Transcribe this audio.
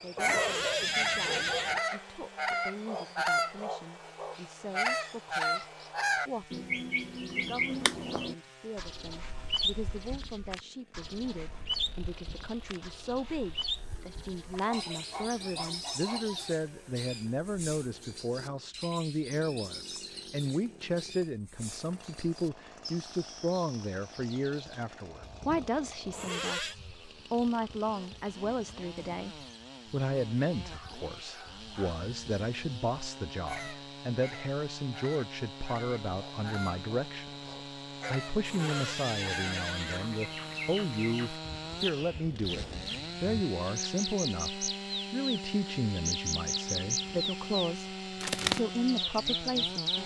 They therefore should be drowned and taught that they needed without permission, and so were called Wafi. The government interfered with them because the wool from their sheep was needed, and because the country was so big there seemed land enough for everyone. Visitors said they had never noticed before how strong the air was, and weak-chested and consumptive people used to throng there for years afterward. Why does she sing that? All night long, as well as through the day. What I had meant, of course, was that I should boss the job, and that Harris and George should potter about under my directions, by pushing them aside every now and then with, "Oh, you, here, let me do it. There you are, simple enough," really teaching them, as you might say. Little claws, till in the proper places